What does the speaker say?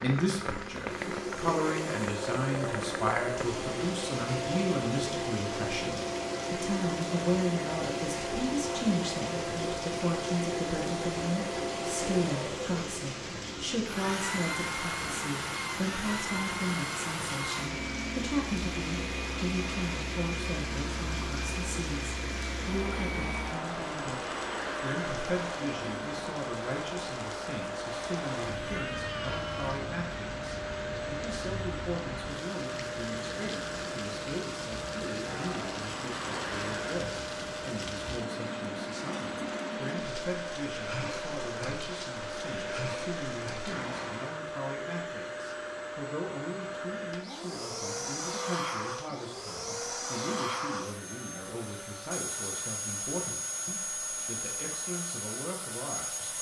In this picture, coloring and design conspire to produce an ideal and mystical impression. The town, aware now of this famous change that will come to the fortunes of the Burning Family, scale, proxy, shook wise heads of prophecy, when passed on from that sensation, which happened to be the return of 4 sailors from across the seas, blue covered with blue. During the prophetic vision, he saw the righteous and the saints assuming the appearance of melancholy athletes. And this self-importance was really demonstrated. He was still self-clearly English was dressed in this whole section of society. During the prophetic vision, he saw the righteous and the saints assuming the appearance of melancholy athletes. Although only 2 weeks were left into the country at harvest time, the reader see whether we are over precise or self-important. That the excellence of a work of art